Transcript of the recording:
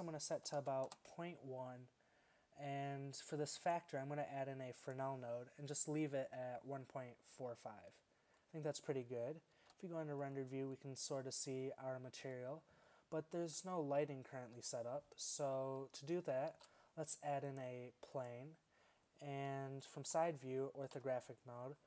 I'm going to set to about 0.1, and for this factor I'm going to add in a Fresnel node and just leave it at 1.45. I think that's pretty good. If we go into rendered view, we can sort of see our material, but there's no lighting currently set up, so to do that, let's add in a plane, and from side view, orthographic mode,